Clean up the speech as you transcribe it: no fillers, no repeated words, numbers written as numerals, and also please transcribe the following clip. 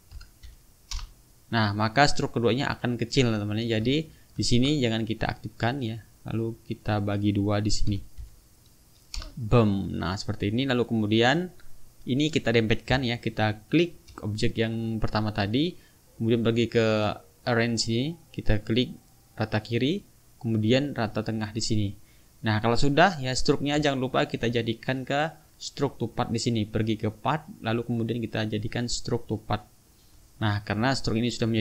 Nah, maka stroke keduanya akan kecil teman-teman. Jadi di sini jangan kita aktifkan ya. Lalu kita bagi dua di sini. Boom. Nah, seperti ini. Lalu kemudian ini kita dempetkan ya. Kita klik objek yang pertama tadi, kemudian pergi ke arrange ini, kita klik rata kiri, kemudian rata tengah di sini. Nah, kalau sudah ya, stroke-nya jangan lupa kita jadikan ke stroke to path di sini. Pergi ke path, lalu kemudian kita jadikan stroke to path. Nah, karena stroke ini sudah menjadi